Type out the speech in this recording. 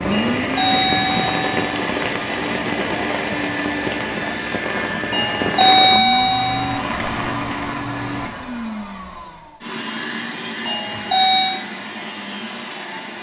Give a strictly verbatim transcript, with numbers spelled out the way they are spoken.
(no speech)